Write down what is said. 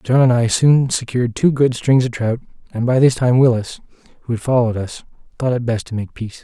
John and I soon secured 2 good strings of trout, and by this time Willis, who had followed us, thought it best to make peace.